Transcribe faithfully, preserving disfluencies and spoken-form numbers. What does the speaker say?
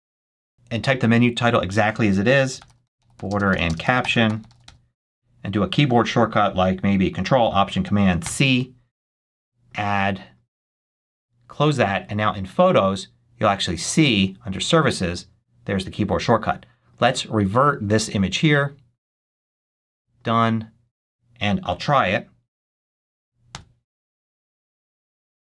and type the menu title exactly as it is, border and caption, and do a keyboard shortcut like maybe Control Option Command C, add, close that, and now in Photos you'll actually see under Services there's the keyboard shortcut. Let's revert this image here. Done. And I'll try it.